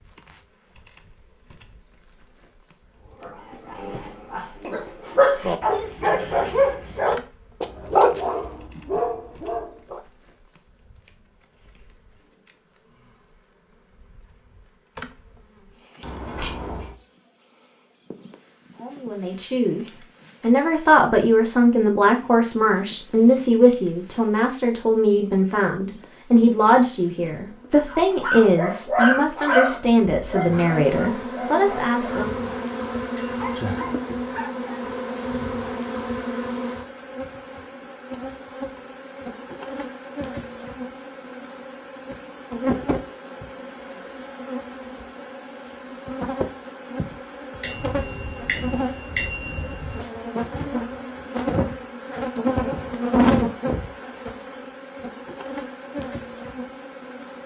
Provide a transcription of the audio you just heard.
Only when they choose. I never thought but you were sunk in the Black Horse Marsh, and Missy with you, till Master told me you'd been found, and he'd lodged you here. The thing is, you must understand it, said the narrator. Let us ask Uncle.